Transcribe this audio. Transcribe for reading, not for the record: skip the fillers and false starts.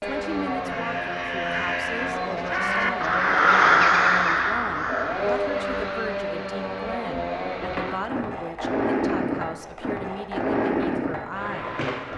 20 minutes walking through houses over a stile brought her to the verge of a deep glen, at the bottom of which Hintock House appeared immediately beneath her eye.